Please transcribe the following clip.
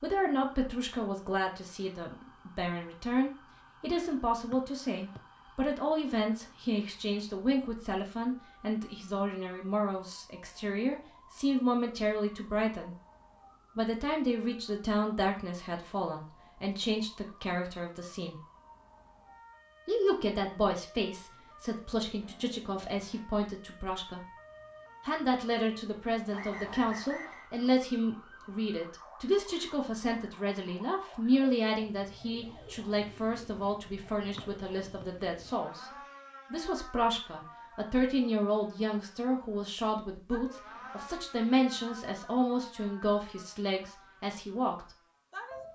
Whether or not Petrushka was glad to see the Baron return, it is impossible to say, but at all events he exchanged a wink with Selifan, and his ordinary morose exterior seemed momentarily to brighten. By the time they reached the town darkness had fallen, and changed the character of the scene. "Look at that boy's face," said Plushkin to Chichikov as he pointed to Proshka. "Hand that letter to the President of the Council and let him read it." To this Chichikov assented readily enough, merely adding that he should like first of all to be furnished with a list of the dead souls. This was Proshka, a 13-year-old youngster who was shod with boots of such dimensions as almost to engulf his legs as he walked.